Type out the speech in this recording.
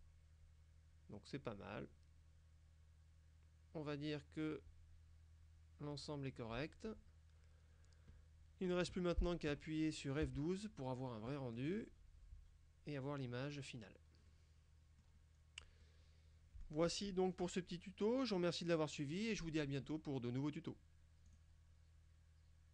Donc c'est pas mal. On va dire que l'ensemble est correct. Il ne reste plus maintenant qu'à appuyer sur F12 pour avoir un vrai rendu et avoir l'image finale. Voici donc pour ce petit tuto. Je vous remercie de l'avoir suivi et je vous dis à bientôt pour de nouveaux tutos.